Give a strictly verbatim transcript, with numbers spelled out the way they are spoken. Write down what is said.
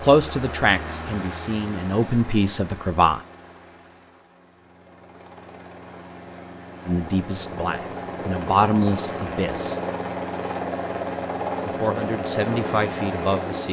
Close to the tracks can be seen an open piece of the cravat in the deepest black, in a bottomless abyss. four hundred seventy-five feet above the sea.